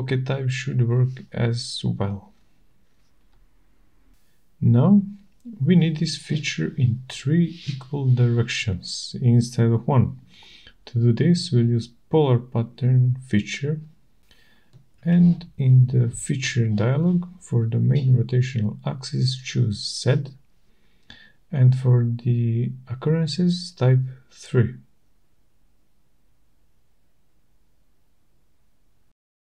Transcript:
Pocket type should work as well. Now we need this feature in 3 equal directions instead of 1. To do this, we'll use polar pattern feature, and in the feature dialog for the main rotational axis choose Z, and for the occurrences type 3.